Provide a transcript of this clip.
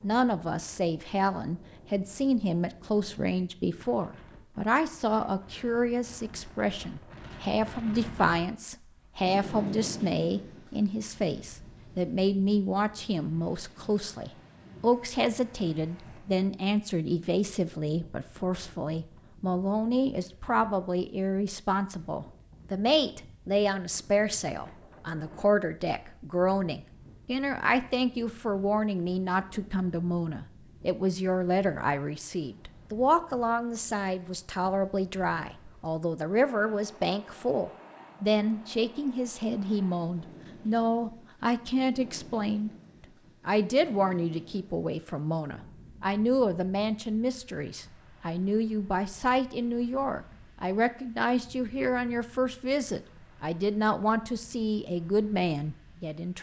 None of us, save Helen, had seen him at close range before, but I saw a curious expression, half of defiance, half of dismay, in his face, that made me watch him most closely. Oakes hesitated, then answered evasively but forcefully: "Maloney is probably irresponsible." The mate lay on a spare sail on the quarter deck, groaning. "Skinner, I thank you for warning me not to come to Mona. It was your letter I received." The walk along the side was tolerably dry, although the river was bank full. Then, shaking his head, he moaned: "No, I can't explain." "I did warn you to keep away from Mona. I knew of the Mansion mysteries. I knew you by sight in New York. I recognized you here on your first visit. I did not want to see a good man get in trouble."